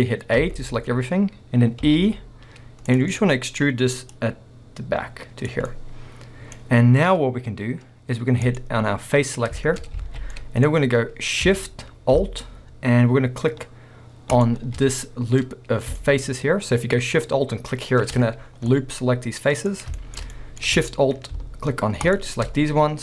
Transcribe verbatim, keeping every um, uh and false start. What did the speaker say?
hit A to select everything, and then E, and you just want to extrude this at the back to here. And now what we can do is we can hit on our face select here, and then we're going to go Shift Alt, and we're going to click on this loop of faces here. So if you go Shift Alt and click here, it's going to loop select these faces. Shift Alt, click on here to select these ones.